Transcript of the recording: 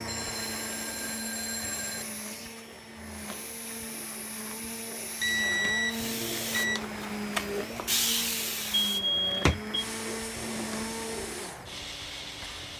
(no speech)